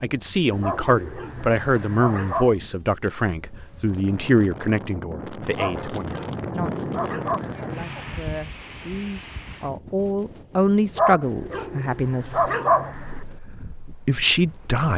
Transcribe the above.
I could see only Carter, but I heard the murmuring voice of Dr. Frank through the interior connecting door, the A-20. Johnson, alas, sir, these are all only struggles for happiness. If she died...